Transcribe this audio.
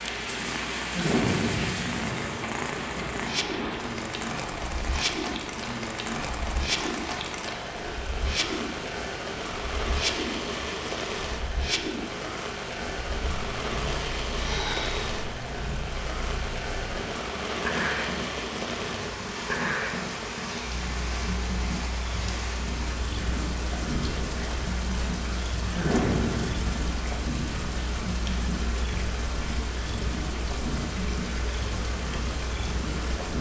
(no speech)